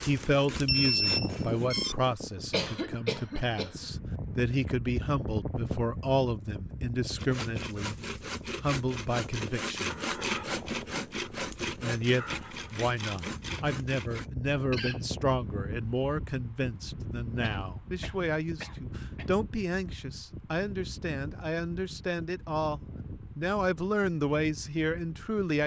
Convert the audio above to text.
He fell to musing by what process it could come to pass that he could be humbled before all of them indiscriminately, humbled by conviction. And yet, why not? I've never been stronger and more convinced than now. This way I used to. Don't be anxious. I understand it all. Now I've learned the ways here, and truly